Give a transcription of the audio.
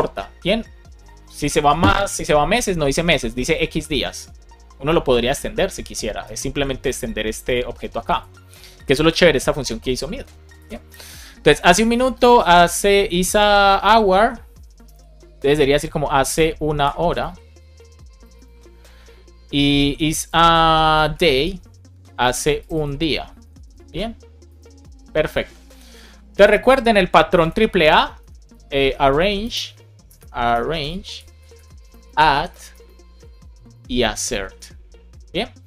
importa. ¿Quién? Si se va más, si se va meses, no dice meses, dice X días. Uno lo podría extender si quisiera. Es simplemente extender este objeto acá. Que eso es lo chévere de esta función que hizo Mid. ¿Bien? Entonces, hace un minuto, is a hour. Entonces debería decir como hace una hora. Y is a day, hace un día. Bien. Perfecto. Entonces recuerden el patrón AAA. Arrange, add y assert. Bien.